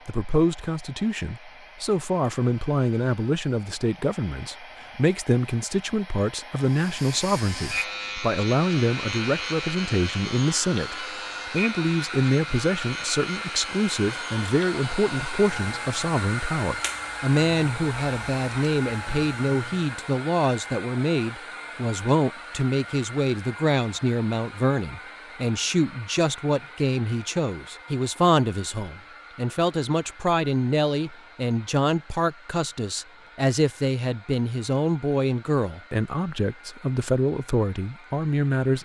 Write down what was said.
The proposed Constitution, so far from implying an abolition of the state governments, makes them constituent parts of the national sovereignty by allowing them a direct representation in the Senate, and leaves in their possession certain exclusive and very important portions of sovereign power. A man who had a bad name and paid no heed to the laws that were made was wont to make his way to the grounds near Mount Vernon and shoot just what game he chose. He was fond of his home and felt as much pride in Nellie and John Parke Custis as if they had been his own boy and girl. And objects of the federal authority are mere matters